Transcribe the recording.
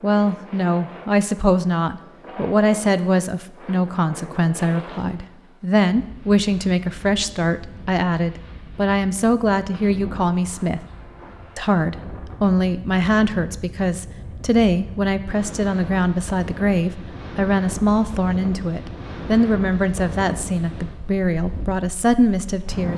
Well, no, I suppose not. But what I said was of no consequence, I replied. Then, wishing to make a fresh start, I added, but I am so glad to hear you call me Smith. It's hard, only my hand hurts because today, when I pressed it on the ground beside the grave, I ran a small thorn into it. Then the remembrance of that scene at the burial brought a sudden mist of tears